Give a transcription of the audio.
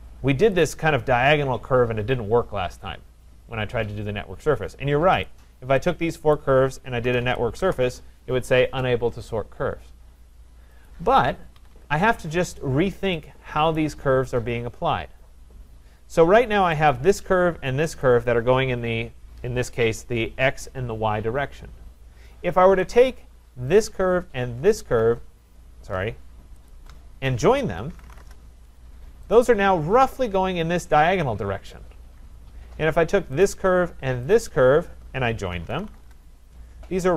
We did this kind of diagonal curve, and it didn't work last time when I tried to do the network surface. And you're right. If I took these 4 curves and I did a network surface, it would say unable to sort curves. But I have to just rethink how these curves are being applied. So right now I have this curve and this curve that are going in this case, the x and the y direction. If I were to take this curve and this curve, and join them, those are now roughly going in this diagonal direction. And if I took this curve and I joined them, these are